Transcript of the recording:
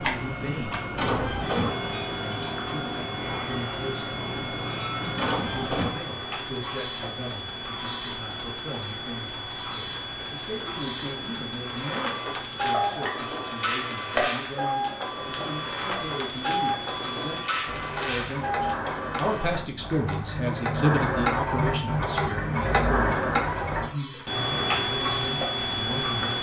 Desempenho. Our past experience has exhibited the operational sphere as very effective.